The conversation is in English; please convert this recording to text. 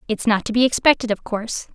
It's not to be expected, of course.